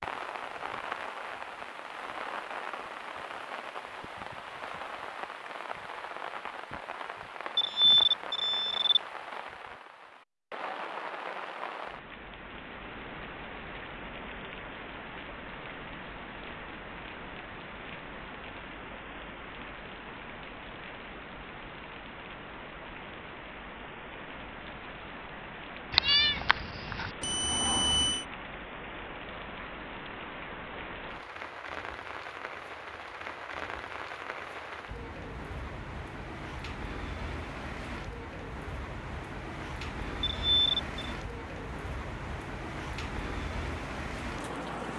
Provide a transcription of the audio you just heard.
(no speech)